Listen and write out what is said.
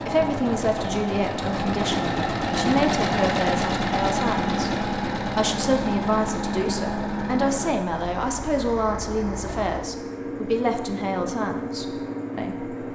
If everything is left to Juliet unconditionally, she may take her affairs into Hale's hands. I should certainly advise her to do so. And I say, Mallow, I suppose all Aunt Selina's affairs would be left in Hale's hands.